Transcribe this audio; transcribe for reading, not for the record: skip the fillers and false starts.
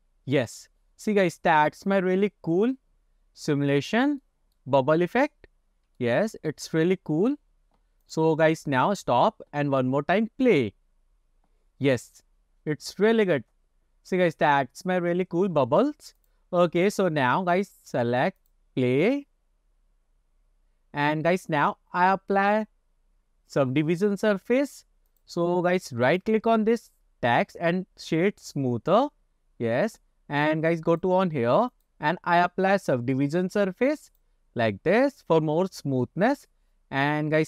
Yes. See guys, that's my really cool simulation bubble effect. Yes, it's really cool. So guys, now stop and one more time play. Yes, it's really good. See guys, that's my really cool bubbles. Okay, so now guys, select play. And guys, now I apply subdivision surface. So guys, right click on this text and shade smoother. Yes. And guys, go to on here and I apply subdivision surface like this for more smoothness. And guys,